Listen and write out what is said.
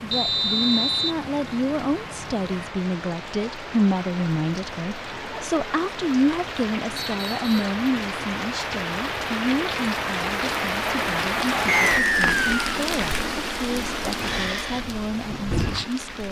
But we must not let your own studies be neglected, her mother reminded her. So after you have given Estrella a morning lesson each day, you and Clara will come together and keep up with Grace and Clara. Of course, that the girls have learned at Musician School